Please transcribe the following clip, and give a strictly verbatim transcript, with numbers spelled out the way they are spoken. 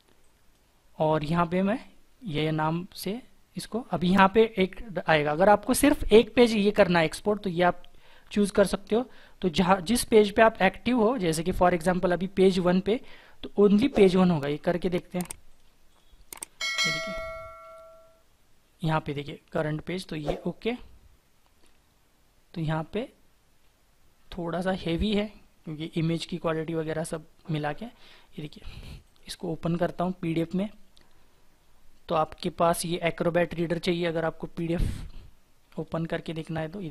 और यहाँ पे मैं ये नाम से इसको, अभी यहाँ पे एक आएगा। अगर आपको सिर्फ एक पेज ये करना है एक्सपोर्ट, तो ये आप चूज कर सकते हो। तो जहाँ जिस पेज पे आप एक्टिव हो, जैसे कि फॉर एग्जांपल अभी पेज वन पे, तो ओनली पेज वन होगा। ये करके देखते हैं, ये देखिए यहाँ पे देखिए करंट पेज, तो ये ओके। तो यहाँ पे थोड़ा सा हेवी है क्योंकि इमेज की क्वालिटी वगैरह सब मिला के। ये देखिए इसको ओपन करता हूँ पीडीएफ में। तो आपके पास ये एक्रोबैट रीडर चाहिए अगर आपको पीडीएफ ओपन करके देखना है तो।